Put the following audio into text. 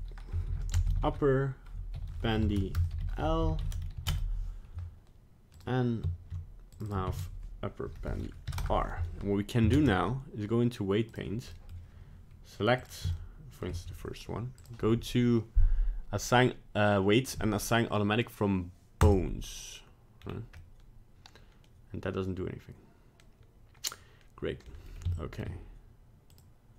upper bandy L and mouth upper bandy R. And what we can do now is go into weight paint, select, for instance, the first one, go to assign weights and assign automatic from bones. And that doesn't do anything. Great. Okay.